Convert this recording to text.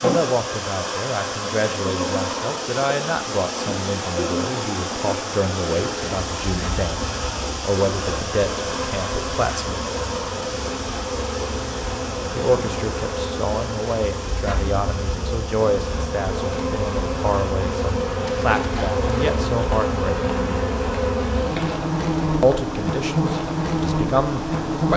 As I walked about there, I congratulated myself that I had not brought some limping boy who would talk during the wait about the junior dance, or whether the cadets would camp at Plattsmouth. The orchestra kept sawing away at the Traviata music so joyous that Stas was feeling it far away, so claptrap and yet so heartbreaking. Altered conditions. It has become quite